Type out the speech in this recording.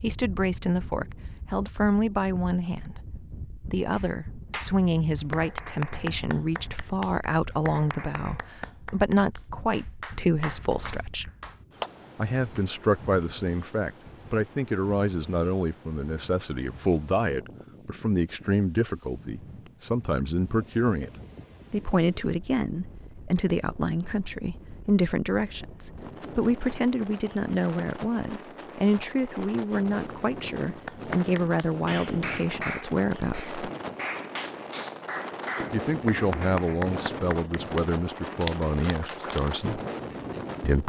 He stood braced in the fork, held firmly by one hand. The other, swinging his bright temptation, reached far out along the bow, but not quite to his full stretch. I have been struck by the same fact, but I think it arises not only from the necessity of full diet, but from the extreme difficulty, sometimes in procuring it. They pointed to it again, and to the outlying country, in different directions. But we pretended we did not know where it was, and in truth we were not quite sure, and gave a rather wild indication of its whereabouts. "Do you think we shall have a long spell of this weather, Mr. Clawbon?" he asked Darcy. "In